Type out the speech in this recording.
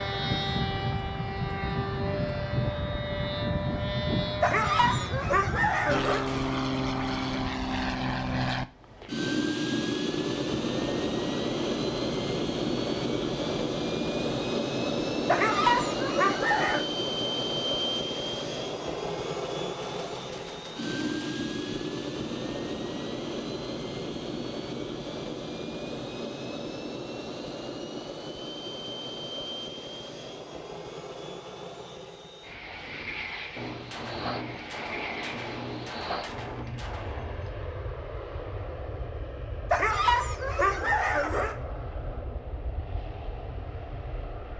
(no speech)